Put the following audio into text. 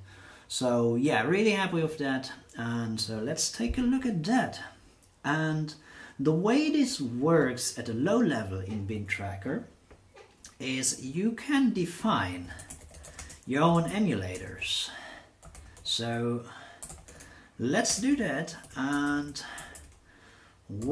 So yeah, really happy with that. And so let's take a look at that. And the way this works at a low level in Bin Tracker is you can define your own emulators. So let's do that. And